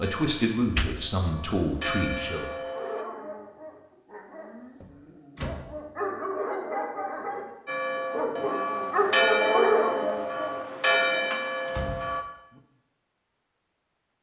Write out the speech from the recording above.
A twisted root of some tall tree showed.